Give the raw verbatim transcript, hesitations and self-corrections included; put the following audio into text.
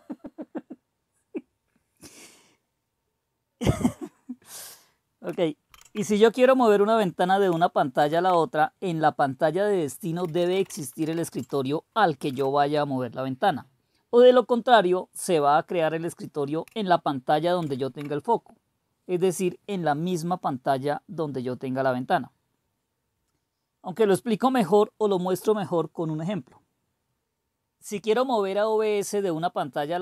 Ok, y si yo quiero mover una ventana de una pantalla a la otra, en la pantalla de destino debe existir el escritorio al que yo vaya a mover la ventana. O de lo contrario, se va a crear el escritorio en la pantalla donde yo tenga el foco. Es decir, en la misma pantalla donde yo tenga la ventana. Aunque lo explico mejor o lo muestro mejor con un ejemplo. Si quiero mover a O B S de una pantalla a